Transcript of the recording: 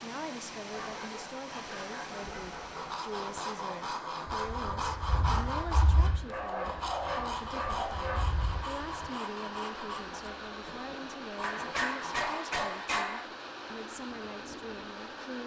Now I discovered that the historical plays by the great Julius Caesar, Coriolanus, have no less attraction for me, though of a different kind. The last meeting of the improvement circle before I went away was a kind of surprise party for me. A Midsummer Night's Dream, or King